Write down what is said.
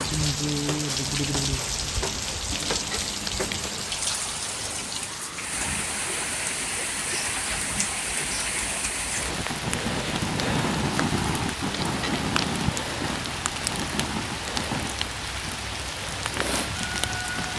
(no speech)